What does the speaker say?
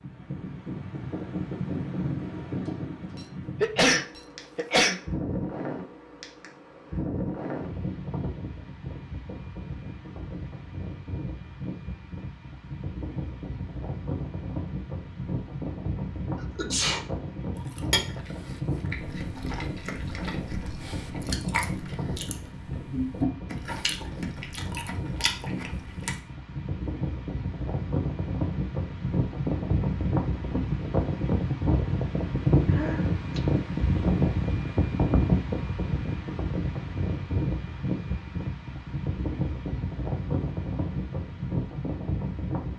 (no speech)